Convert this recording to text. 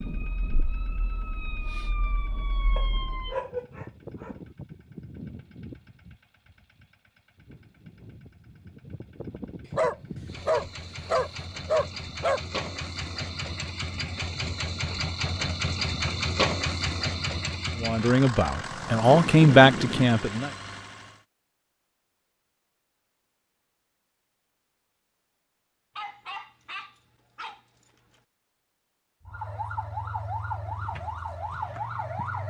Wandering about, and all came back to camp at night.